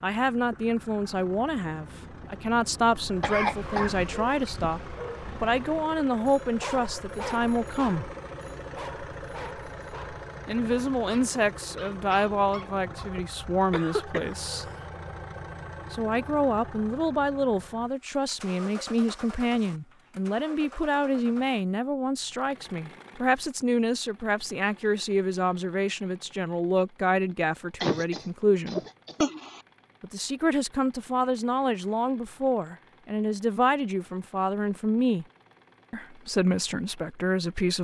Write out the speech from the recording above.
I have not the influence I want to have. I cannot stop some dreadful things I try to stop, but I go on in the hope and trust that the time will come. Invisible insects of diabolical activity swarm in this place. So I grow up, and little by little, Father trusts me and makes me his companion. And let him be put out as he may, never once strikes me. Perhaps its newness, or perhaps the accuracy of his observation of its general look, guided Gaffer to a ready conclusion. But the secret has come to Father's knowledge long before, and it has divided you from Father and from me, said Mr. Inspector as a piece of